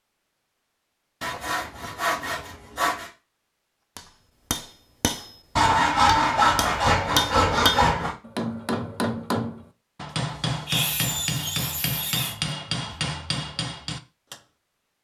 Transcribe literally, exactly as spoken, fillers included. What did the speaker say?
(no speech)